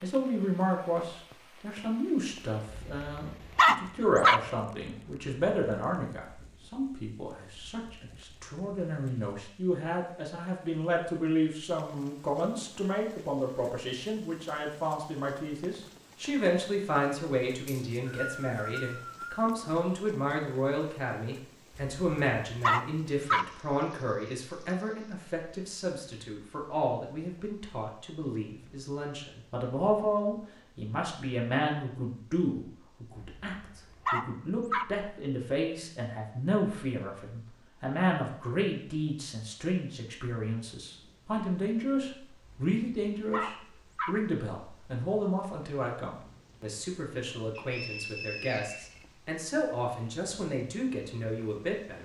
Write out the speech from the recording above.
His only remark was, "There's some new stuff, Tutura or something, which is better than arnica. Some people have such an extraordinary nose. You had, as I have been led to believe, some comments to make upon the proposition which I advanced in my thesis." She eventually finds her way to India and gets married, and comes home to admire the Royal Academy, and to imagine that an indifferent prawn curry is forever an effective substitute for all that we have been taught to believe is luncheon. But above all, he must be a man who could do, who could act, who could look death in the face and have no fear of him. A man of great deeds and strange experiences. Find him dangerous? Really dangerous? Ring the bell and hold him off until I come. A superficial acquaintance with their guests, and so often just when they do get to know you a bit better,